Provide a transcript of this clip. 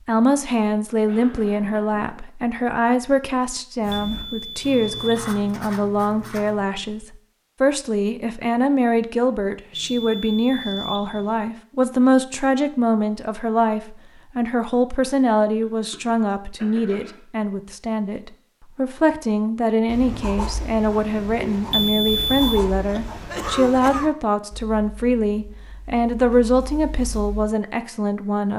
Alma's hands lay limply in her lap, and her eyes were cast down, with tears glistening on the long fair lashes. Firstly, if Anna married Gilbert, she would be near her all her life. It was the most tragic moment of her life, and her whole personality was strung up to meet it and withstand it. Reflecting that in any case Anna would have written a merely friendly letter, she allowed her thoughts to run freely, and the resulting epistle was an excellent one